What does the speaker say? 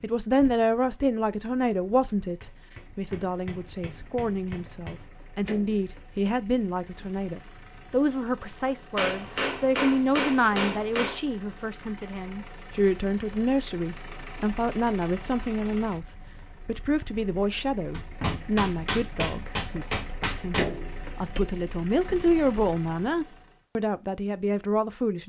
"It was then that I rushed in like a tornado, wasn't it?" Mr. Darling would say, scorning himself. And indeed he had been like a tornado. "Those were her precise words, so there can be no denying that it was she who first tempted him." She returned to the nursery, and found Nana with something in her mouth, which proved to be the boy's shadow. "Nana, good dog," he said, patting her. "I've put a little milk into your bowl, Nana." No doubt that he had behaved rather foolishly.